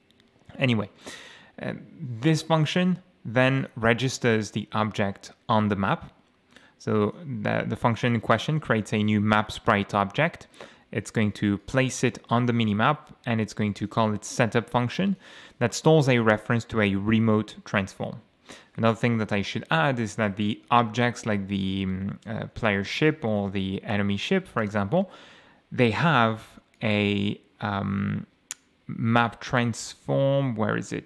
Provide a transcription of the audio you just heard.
Anyway, this function then registers the object on the map. So the function in question creates a new map sprite object. It's going to place it on the minimap, and it's going to call its setup function that stores a reference to a remote transform. Another thing that I should add is that the objects like the player ship or the enemy ship, for example, they have a map transform. Where is it?